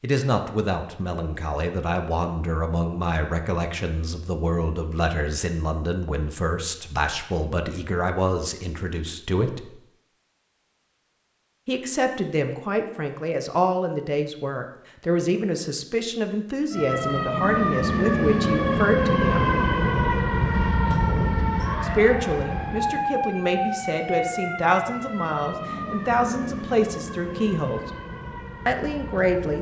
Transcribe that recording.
It is not without melancholy that I wander among my recollections of the world of letters in London when first, bashful but eager, I was introduced to it. He accepted them quite frankly as all in the day's work. There was even a suspicion of enthusiasm in the heartiness with which he referred to them. Spiritually, Mr. Kipling may be said to have seen thousands of miles and thousands of places through keyholes. Quietly and gravely